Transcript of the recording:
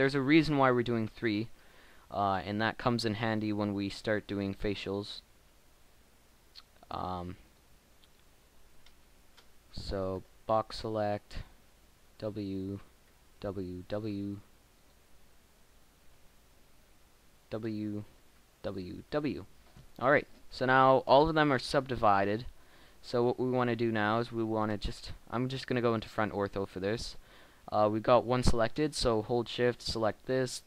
There's a reason why we're doing 3, and that comes in handy when we start doing facials. So box select W W W W W W. Alright, so now all of them are subdivided. So what we want to do now is we want to I'm just going to go into front ortho for this. We've got one selected, so hold shift, select this,